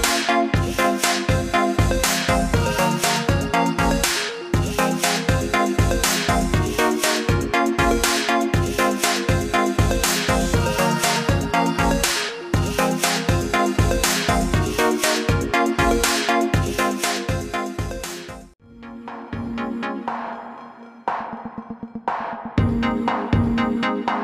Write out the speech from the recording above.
(no speech)